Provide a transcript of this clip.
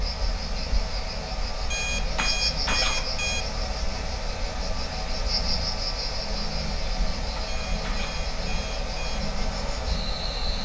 (no speech)